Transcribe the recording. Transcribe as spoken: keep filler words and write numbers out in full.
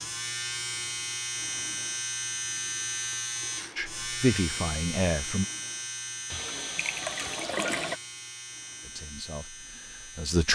Vivifying air from the tins off as the